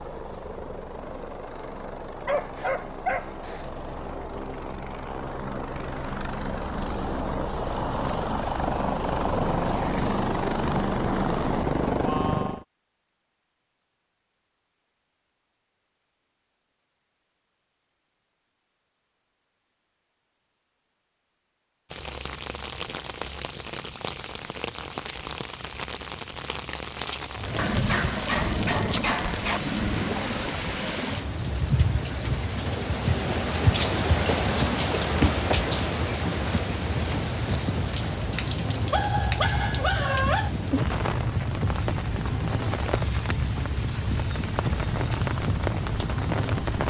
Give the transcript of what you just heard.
(no speech)